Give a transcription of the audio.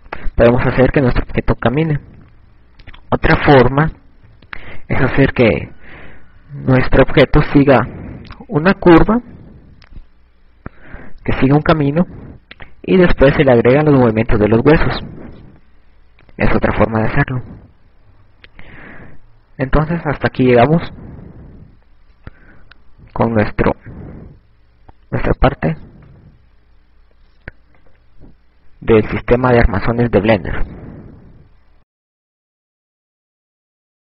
podemos hacer que nuestro objeto camine. Otra forma es hacer que nuestro objeto siga una curva, que siga un camino, y después se le agregan los movimientos de los huesos. Es otra forma de hacerlo. Entonces hasta aquí llegamos con nuestra parte del sistema de armazones de Blender.